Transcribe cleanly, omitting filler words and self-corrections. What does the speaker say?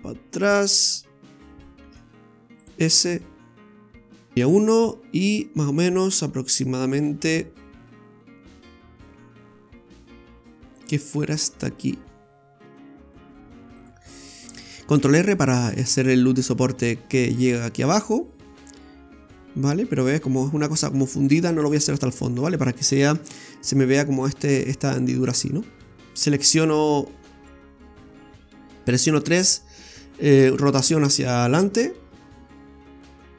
para atrás. Ese. Y a 1 y más o menos aproximadamente que fuera hasta aquí. Control R para hacer el loot de soporte que llega aquí abajo. Vale, pero ves como es una cosa como fundida, no lo voy a hacer hasta el fondo, ¿vale? Para que se me vea como esta hendidura así, ¿no? Selecciono, presiono 3, rotación hacia adelante.